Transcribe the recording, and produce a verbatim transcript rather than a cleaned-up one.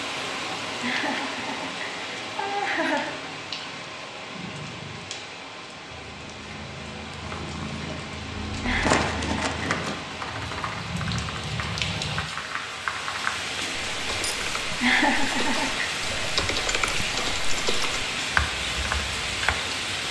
(no speech)